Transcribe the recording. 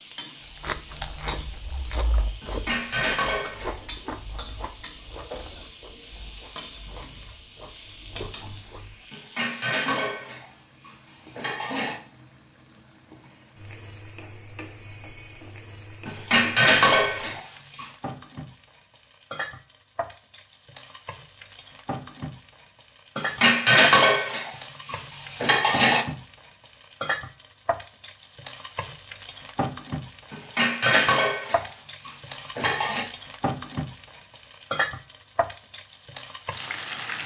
(no speech)